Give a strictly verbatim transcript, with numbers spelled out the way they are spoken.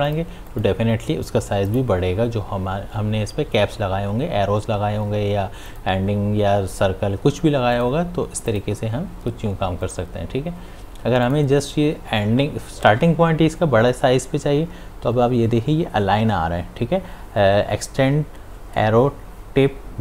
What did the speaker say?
बढ़ाएंगे तो डेफिनेटली उसका साइज़ भी बढ़ेगा। जो हम हमने इस पर कैप्स लगाए होंगे, एरोस लगाए होंगे या एंडिंग या सर्कल कुछ भी लगाया होगा, तो इस तरीके से हम कुछ यूँ काम कर सकते हैं। ठीक है, अगर हमें जस्ट ये एंडिंग स्टार्टिंग पॉइंट इसका बड़े साइज़ पे चाहिए तो अब आप ये देखिए ये अलाइन आ रहा है। ठीक है, एक्सटेंड एरो टिप